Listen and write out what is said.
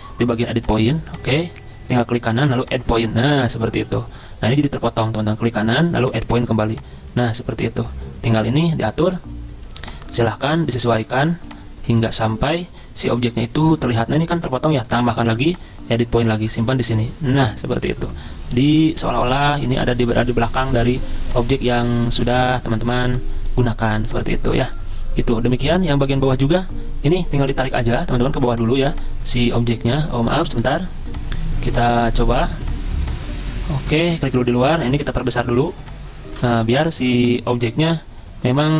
di bagian edit point. Oke, tinggal klik kanan lalu add point. Nah, seperti itu. Nah, ini jadi terpotong, teman-teman. Klik kanan lalu add point kembali. Nah, seperti itu. Tinggal ini diatur. Silahkan disesuaikan hingga sampai si objeknya itu terlihat. Nah, ini kan terpotong ya, tambahkan lagi edit point lagi, simpan di sini. Nah, seperti itu. Di seolah-olah ini ada di belakang dari objek yang sudah teman-teman gunakan, seperti itu ya. Itu demikian yang bagian bawah juga. Ini tinggal ditarik aja, teman-teman, ke bawah dulu ya si objeknya. Oh, maaf sebentar. Kita coba. Oke, klik dulu di luar. Ini kita perbesar dulu. Nah, biar si objeknya memang